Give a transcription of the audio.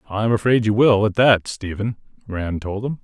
"I'm afraid you will, at that, Stephen," Rand told him.